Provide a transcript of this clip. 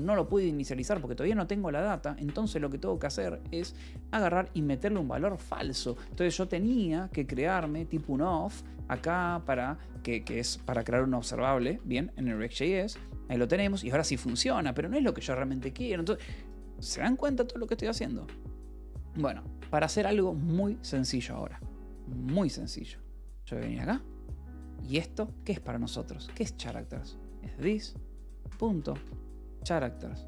no lo puedo inicializar porque todavía no tengo la data, entonces lo que tengo que hacer es agarrar y meterle un valor falso. Entonces yo tenía que crearme tipo un off acá que es para crear un observable, bien, en el React.js. Ahí lo tenemos y ahora sí funciona, pero no es lo que yo realmente quiero. Entonces, ¿se dan cuenta de todo lo que estoy haciendo? Bueno, para hacer algo muy sencillo ahora, muy sencillo, yo voy a venir acá y esto, ¿qué es para nosotros? ¿Qué es characters? Es this.characters.